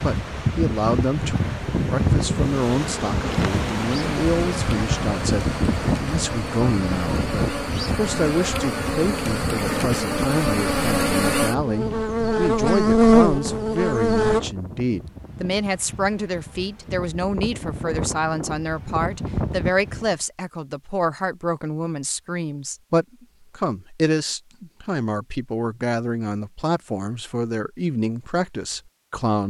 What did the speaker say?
but he allowed them to breakfast from their own stock of food, and when the meal was finished, Dot said, "I guess we're going now, but first I wish to thank you for the pleasant time we have had in the valley. We enjoyed the clowns very much indeed." The men had sprung to their feet. There was no need for further silence on their part. The very cliffs echoed the poor, heartbroken woman's screams. "But come, it is time our people were gathering on the platforms for their evening practice." Clown